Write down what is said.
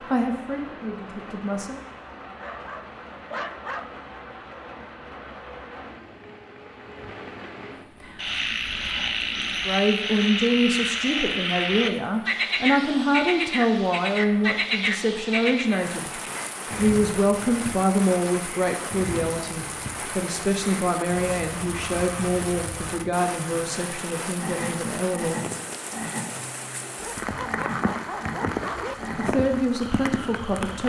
I have frequently depicted myself. Brave or ingenious or stupid than they really are, and I can hardly tell why or in what the deception originated. He was welcomed by them all with great cordiality, but especially by Marianne, who showed more warmth regarding her reception of him than even Eleanor. Third, he was a plentiful crop of